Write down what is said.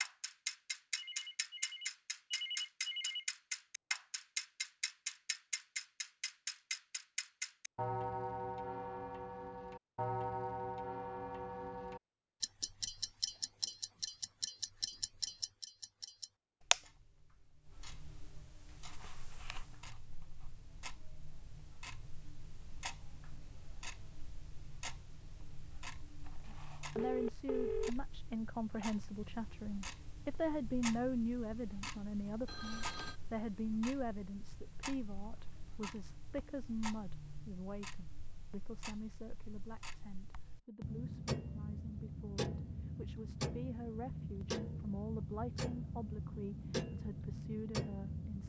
And there ensued much incomprehensible chattering. If there had been no new evidence on any other point, there had been new evidence that Pivart was as thick as mud with Wakem. Little semicircular black tent with the blue smoke rising before it, which was to be her refuge from all the blighting obloquy that had pursued her in